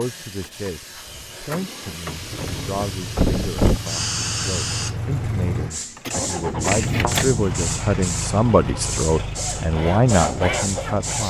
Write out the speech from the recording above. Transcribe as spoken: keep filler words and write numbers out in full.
goes to the shape, points to me, and draws his finger across his throat, intimating that he would like the privilege of cutting somebody's throat, and why not let him cut mine.